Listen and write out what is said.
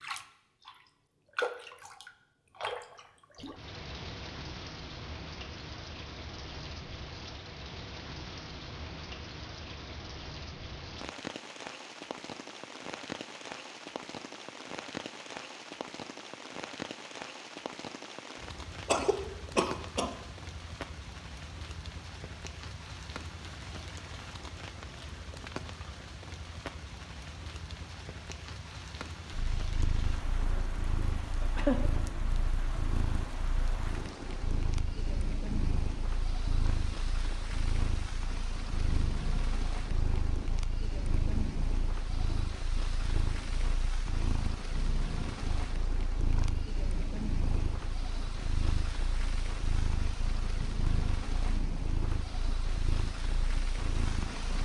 (no speech)